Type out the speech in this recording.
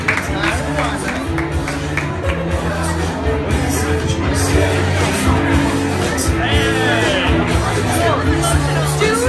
(no speech)